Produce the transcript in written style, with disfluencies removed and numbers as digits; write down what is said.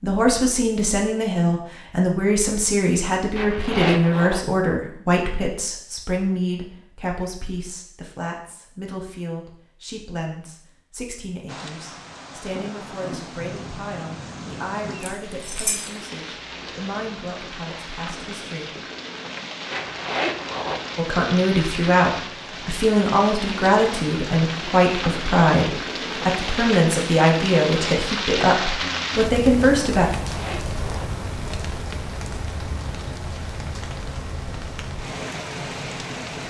The horse was seen descending the hill, and the wearisome series had to be repeated in reverse order: White Pits, Spring Mead, Capel's Peace, The Flats, Middlefield, Sheeplands, 16 acres. Standing before this braided pile, the eye regarded its present usage, the mind dwelt upon its past history. Continuity throughout, a feeling almost of gratitude and quite of pride, at the permanence of the idea which had heaped it up. What they conversed about.